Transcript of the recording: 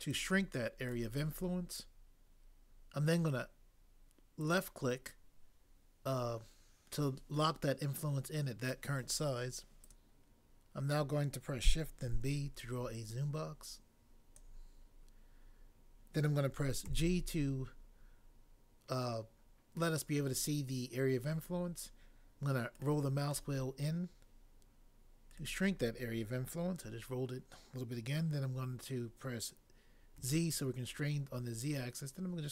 to shrink that area of influence. I'm then going to left click to lock that influence in at that current size. I'm now going to press Shift and B to draw a zoom box. Then I'm going to press G to let us be able to see the area of influence. I'm going to roll the mouse wheel in to shrink that area of influence. I just rolled it a little bit again. Then I'm going to press Z so we can strain on the Z axis. Then I'm just